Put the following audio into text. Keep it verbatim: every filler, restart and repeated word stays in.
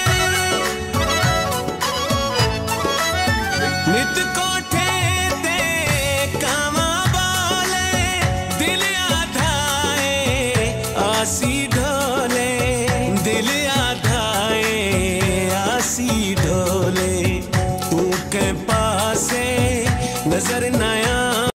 नित कोठे ते कावा बोले दिल आधाए आसी ढोले दिल आधाए आसी ढोले तू के पासे नजर नया